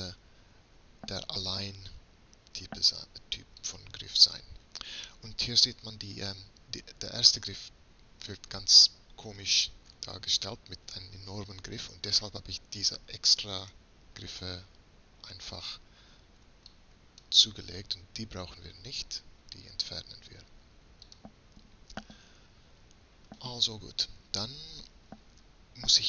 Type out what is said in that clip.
der Align-Typ von Griff sein. Und hier sieht man der erste Griff wird ganz komisch dargestellt mit einem enormen Griff, und deshalb habe ich diese extra Griffe einfach zugelegt, und die brauchen wir nicht, die entfernen wir. Also gut, dann muss ich